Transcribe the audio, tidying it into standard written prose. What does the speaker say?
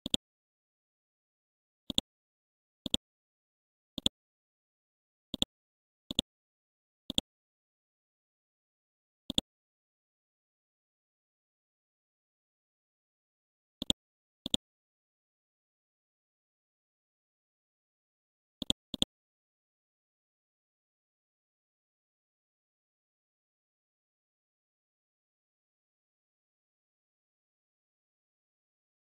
(no speech)